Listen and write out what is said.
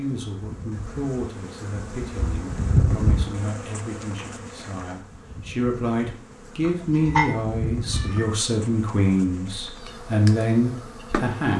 refusal would implored her to have pity on him, promising her everything she could desire. She replied, "Give me the eyes of your 7 queens, and then perhaps